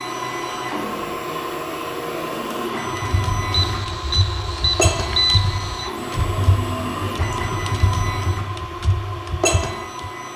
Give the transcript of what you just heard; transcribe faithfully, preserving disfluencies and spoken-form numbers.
(no speech)